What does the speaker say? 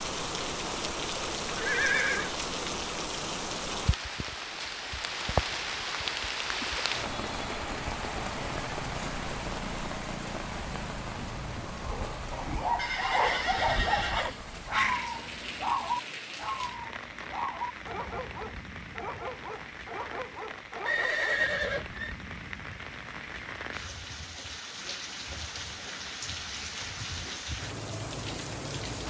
(no speech)